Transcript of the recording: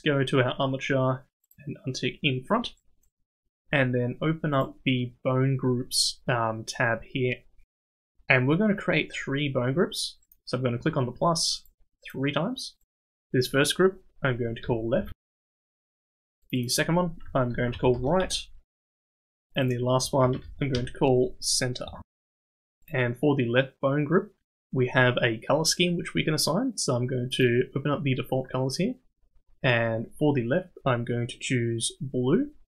go to our armature and untick in front, and then open up the bone groups tab here. And we're going to create 3 bone groups. So I'm going to click on the plus 3 times. This first group I'm going to call left. The second one I'm going to call right. And the last one I'm going to call center. And for the left bone group, we have a color scheme which we can assign. So I'm going to open up the default colors here. And for the left, I'm going to choose blue.